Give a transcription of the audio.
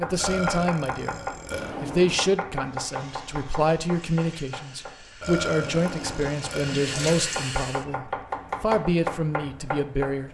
At the same time, my dear, if they should condescend to reply to your communications, which our joint experience renders most improbable, far be it from me to be a barrier